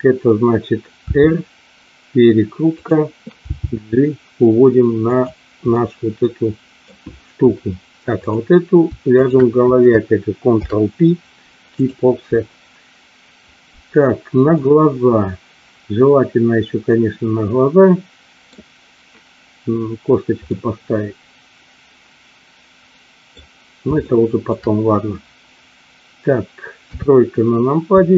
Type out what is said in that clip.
Это значит L, перекрутка, G, уводим на нашу вот эту штуку. Так, а вот эту вяжем в голове, опять же, Ctrl-P и Offset. Так, на глаза. Желательно еще, конечно, на глаза косточку поставить. Но это уже потом, ладно. Так, стройка на нампаде.